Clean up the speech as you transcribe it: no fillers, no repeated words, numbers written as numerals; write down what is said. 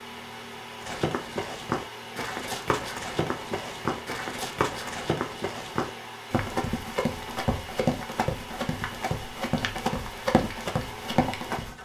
(no speech)